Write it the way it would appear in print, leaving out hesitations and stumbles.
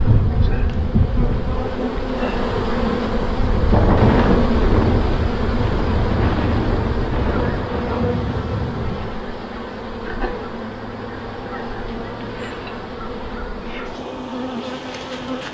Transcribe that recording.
(no speech)